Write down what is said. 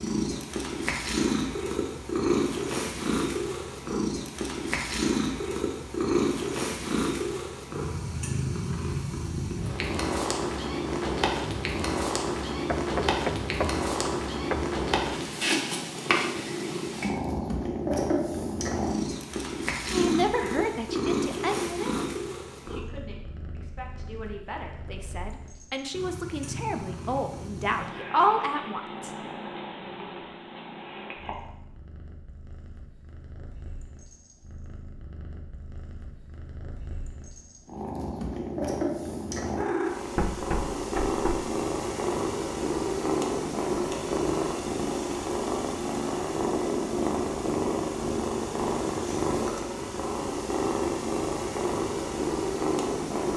Better, they said, and she was looking terribly old and dowdy all at once.